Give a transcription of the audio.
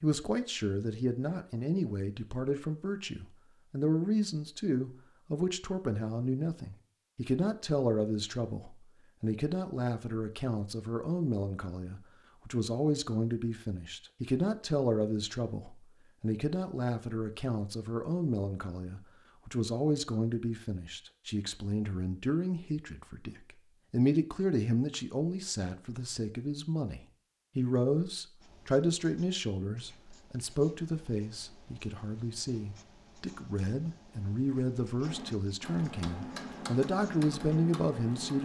He was quite sure that he had not in any way departed from virtue, and there were reasons, too, of which Torpenhow knew nothing. He could not tell her of his trouble, and he could not laugh at her accounts of her own melancholia, which was always going to be finished. He could not tell her of his trouble, and he could not laugh at her accounts of her own melancholia, which was always going to be finished. She explained her enduring hatred for Dick, and made it clear to him that she only sat for the sake of his money. He rose, tried to straighten his shoulders, and spoke to the face he could hardly see. Dick read and reread the verse till his turn came, and the doctor was bending above him, seated